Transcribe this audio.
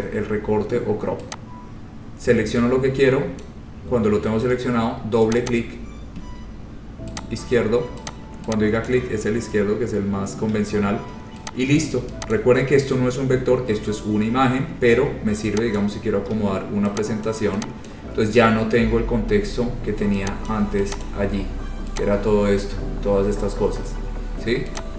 el recorte o crop. Selecciono lo que quiero. Cuando lo tengo seleccionado, doble clic izquierdo. Cuando diga clic es el izquierdo, que es el más convencional, y listo. Recuerden que esto no es un vector, esto es una imagen, pero me sirve, digamos, si quiero acomodar una presentación. Entonces ya no tengo el contexto que tenía antes allí, que era todo esto, todas estas cosas, ¿sí?